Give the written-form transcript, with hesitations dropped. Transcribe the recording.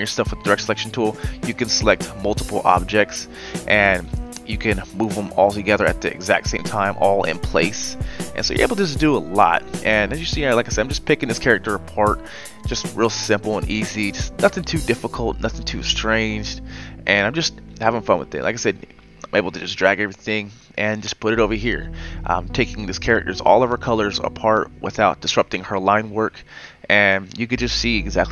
your stuff with direct selection tool, you can select multiple objects and you can move them all together at the exact same time, all in place. And so you're able to just do a lot. And as you see here, like I said, I'm just picking this character apart, just real simple and easy, just nothing too difficult, nothing too strange, and I'm just having fun with it. Like I said, I'm able to just drag everything and just put it over here, taking this character's all of her colors apart without disrupting her line work, and you could just see exactly